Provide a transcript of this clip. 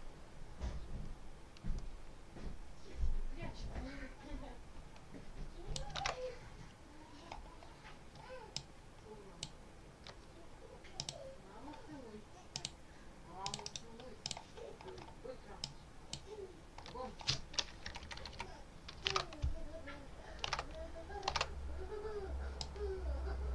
(no speech)